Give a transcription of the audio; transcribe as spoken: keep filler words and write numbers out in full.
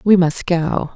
We must go.